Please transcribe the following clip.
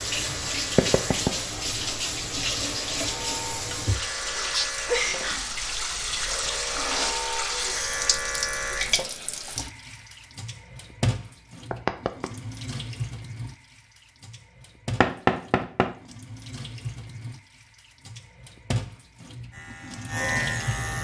(no speech)